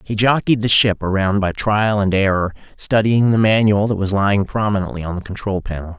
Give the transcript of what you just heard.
He jockeyed the ship around by trial and error, studying the manual that was lying prominently on the control panel.